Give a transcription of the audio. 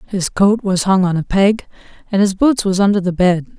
His coat was hung on a peg, and his boots was under the bed.